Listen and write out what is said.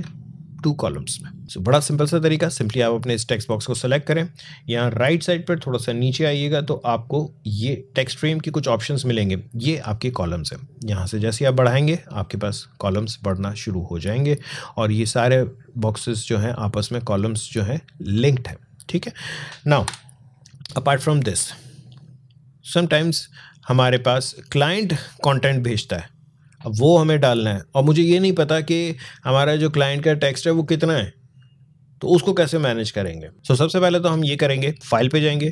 2 columns में। सो बड़ा simple सा तरीका, सिंपली आप अपने इस टेक्स्ट बॉक्स को सेलेक्ट करें, यहाँ राइट साइड पर थोड़ा सा नीचे आइएगा तो आपको ये टेक्स्ट फ्रेम की कुछ ऑप्शंस मिलेंगे, ये आपके कॉलम्स हैं। यहाँ से जैसे आप बढ़ाएंगे आपके पास कॉलम्स बढ़ना शुरू हो जाएंगे और ये सारे बॉक्सेस जो हैं आपस में कॉलम्स जो हैं लिंक्ड है, ठीक है। Now apart from this sometimes हमारे पास क्लाइंट कंटेंट भेजता है, अब वो हमें डालना है और मुझे ये नहीं पता कि हमारा जो क्लाइंट का टेक्स्ट है वो कितना है, तो उसको कैसे मैनेज करेंगे। सो सबसे पहले तो हम ये करेंगे, फाइल पे जाएंगे,